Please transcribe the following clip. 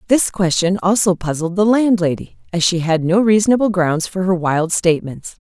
This question also puzzled the landlady, as she had no reasonable grounds for her wild statements.